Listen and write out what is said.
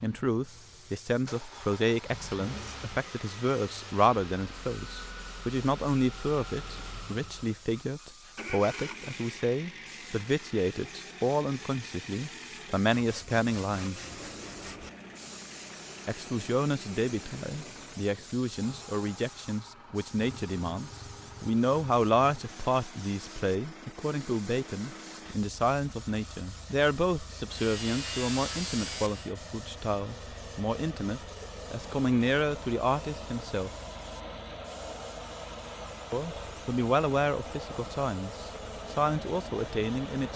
In truth, his sense of prosaic excellence affected his verse rather than his prose, which is not only fervid, richly figured, poetic as we say, but vitiated, all unconsciously, by many a scanning line. Exclusiones debitae, the exclusions or rejections which nature demands, we know how large a part these play, according to Bacon, in the silence of nature. They are both subservient to a more intimate quality of good style, more intimate, as coming nearer to the artist himself. Or, to be well aware of physical science also attaining in its